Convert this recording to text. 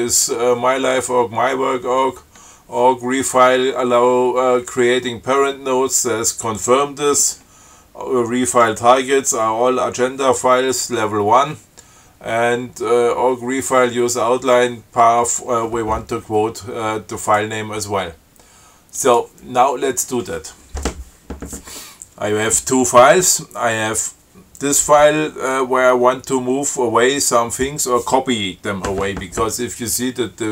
is My Life org, My Work org refile allow creating parent nodes that confirm this. Refile targets are all agenda files level 1, and org refile use outline path. We want to quote the file name as well. So now let's do that. I have two files. I have this file where I want to move away some things or copy them away, because if you see that the